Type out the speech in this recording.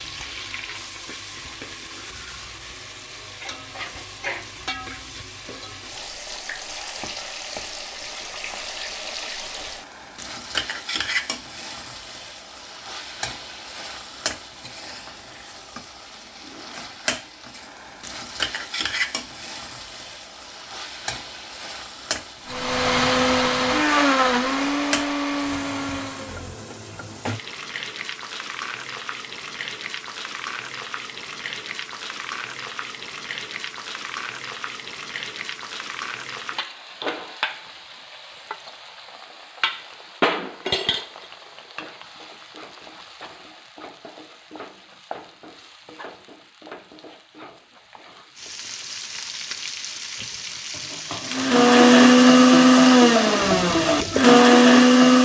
(no speech)